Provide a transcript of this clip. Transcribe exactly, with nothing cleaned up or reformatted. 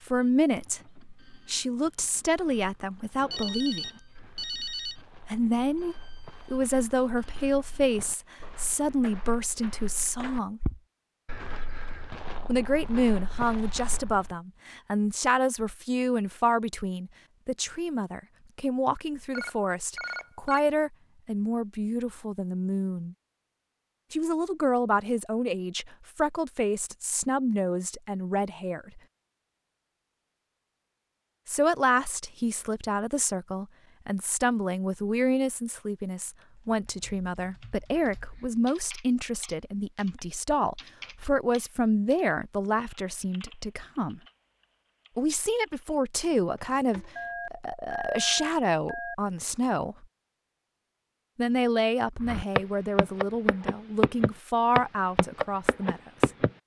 For a minute, she looked steadily at them without believing. And then, it was as though her pale face suddenly burst into song. When the great moon hung just above them, and shadows were few and far between, the Tree Mother came walking through the forest, quieter and more beautiful than the moon. She was a little girl about his own age, freckled-faced, snub-nosed, and red-haired. So at last he slipped out of the circle, and stumbling with weariness and sleepiness, went to Tree Mother. But Eric was most interested in the empty stall, for it was from there the laughter seemed to come. We've seen it before, too, a kind of uh, a shadow on the snow. Then they lay up in the hay where there was a little window looking far out across the meadows.